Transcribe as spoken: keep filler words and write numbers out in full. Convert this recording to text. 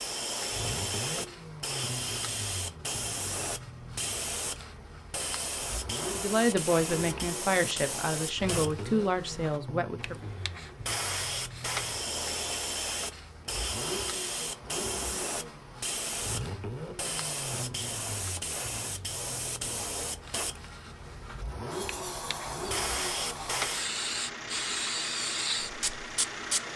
He delighted the boys by making a fire ship out of the shingle with two large sails wet with turpentine.